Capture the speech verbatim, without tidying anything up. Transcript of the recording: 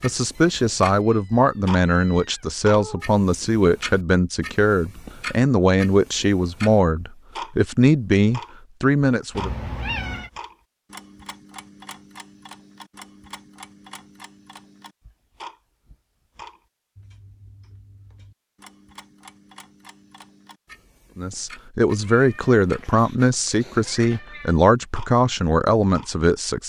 A suspicious eye would have marked the manner in which the sails upon the Sea Witch had been secured, and the way in which she was moored. If need be, three minutes would have... It was very clear that promptness, secrecy, and large precaution were elements of its success.